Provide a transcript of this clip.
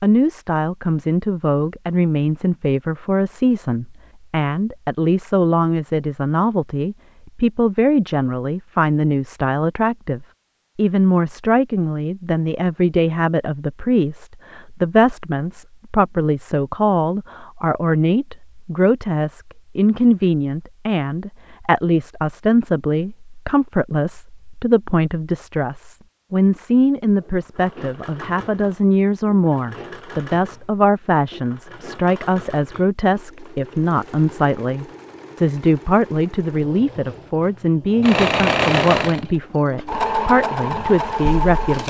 A new style comes into vogue and remains in favor for a season, and, at least so long as it is a novelty, people very generally find the new style attractive. Even more strikingly than the everyday habit of the priest, the vestments, properly so called, are ornate, grotesque, inconvenient, and, at least ostensibly, comfortless to the point of distress. When seen in the perspective of half a dozen years or more, the best of our fashions strike us as grotesque, if not unsightly. This is due partly to the relief it affords in being different from what went before it, partly to its being reputable.